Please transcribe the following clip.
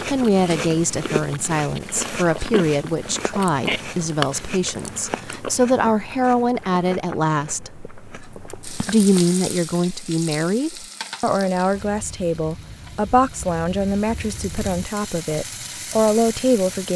Henrietta gazed at her in silence for a period which tried Isabel's patience, so that our heroine added at last, "Do you mean that you're going to be married?" Or an hourglass table, a box lounge on the mattress to put on top of it, or a low table for